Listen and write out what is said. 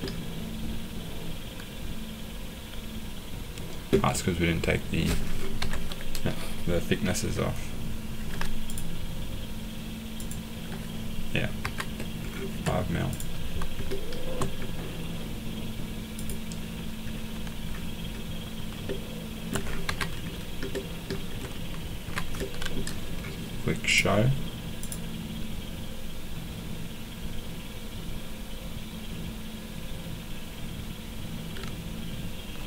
That's because we didn't take the thicknesses off. Yeah, 5 mil. Click show.